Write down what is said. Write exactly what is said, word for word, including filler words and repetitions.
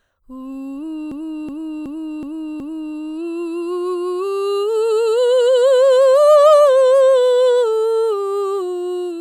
(no speech)